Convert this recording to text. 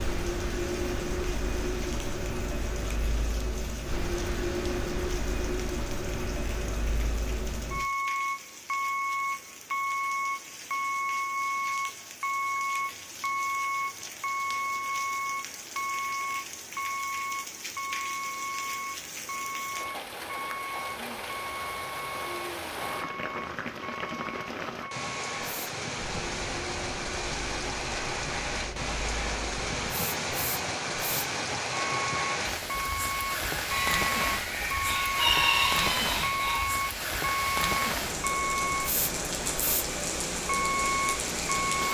(no speech)